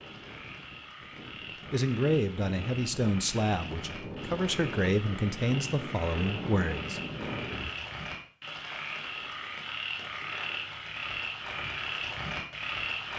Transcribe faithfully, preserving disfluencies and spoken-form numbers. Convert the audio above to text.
is engraved on a heavy stone slab which covers her grave and contains the following words: